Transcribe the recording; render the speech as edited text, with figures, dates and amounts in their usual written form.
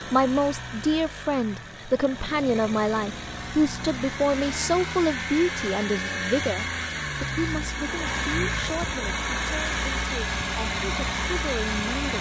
my most dear friend, the companion of my life, who stood before me so full of beauty and of vigour, but who must within a few short minutes be turned into a heap of quivering